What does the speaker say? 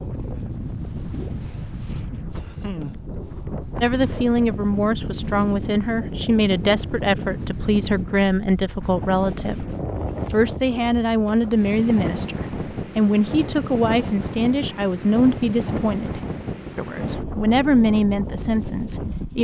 Whenever the feeling of remorse was strong within her, she made a desperate effort to please her grim and difficult relative. First they had it I wanted to marry the minister, and when he took a wife in Standish I was known to be disappointed. Afterwards, whenever Minnie meant the Simpsons,